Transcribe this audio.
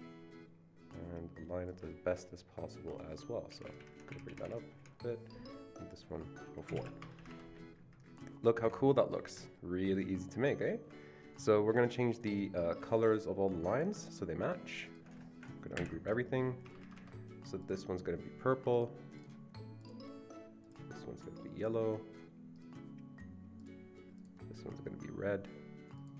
and align it as best as possible as well. So I'm going to bring that up a bit, and this one go forward. Look how cool that looks. Really easy to make, eh? So we're going to change the colors of all the lines so they match. I'm going to ungroup everything. So this one's going to be purple. This one's going to be yellow. This one's going to be red.